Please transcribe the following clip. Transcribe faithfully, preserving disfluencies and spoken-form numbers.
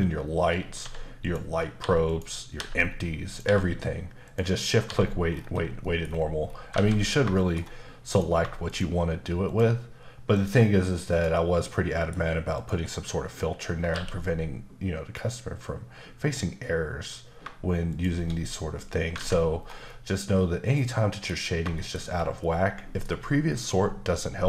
your lights, your light probes, your empties, everything, and just shift click weight, weight, weight it normal. I mean, you should really select what you want to do it with. But the thing is, is that I was pretty adamant about putting some sort of filter in there and preventing, you know, the customer from facing errors when using these sort of things. So just know that anytime that your shading is just out of whack, if the previous sort doesn't help